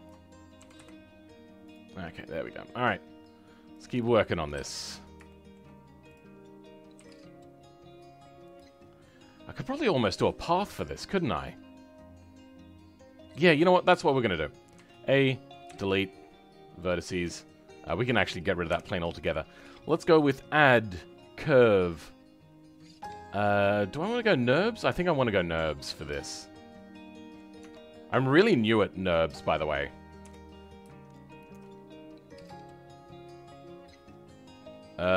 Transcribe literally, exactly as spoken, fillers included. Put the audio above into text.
Okay, there we go. Alright. Let's keep working on this. I could probably almost do a path for this, couldn't I? Yeah, you know what? That's what we're going to do. A, delete, vertices. Uh, we can actually get rid of that plane altogether. Let's go with add, curve. Uh, do I want to go NURBS? I think I want to go NURBS for this. I'm really new at NURBS, by the way.